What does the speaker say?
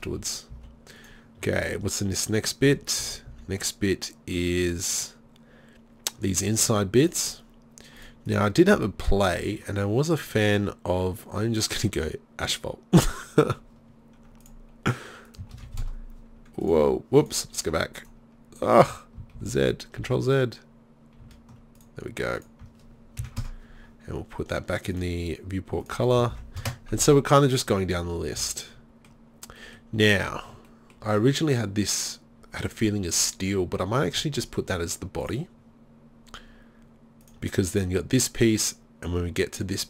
afterwards. Okay, what's in this next bit? Next bit is these inside bits. Now I did have a play and I was a fan of, I'm just going to go asphalt. Whoa, whoops, let's go back. Ah, Z, Control Z. There we go. And we'll put that back in the viewport color. And so we're kind of just going down the list. Now, I originally had this, had a feeling as steel, but I might actually just put that as the body. Because then you got this piece, and when we get to this